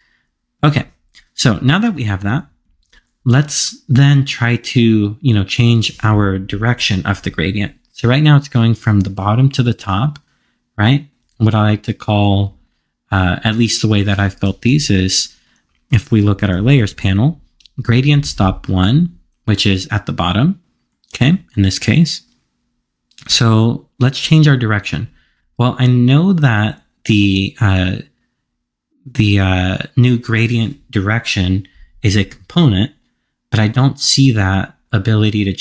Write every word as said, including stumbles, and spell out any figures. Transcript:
Okay, so now that we have that, let's then try to, you know, change our direction of the gradient. So right now it's going from the bottom to the top, right? What I like to call, uh, at least the way that I've built these is, if we look at our layers panel, gradient stop one, which is at the bottom, okay, in this case. So let's change our direction. Well, I know that the, uh, the uh, new gradient direction is a component, but I don't see that ability to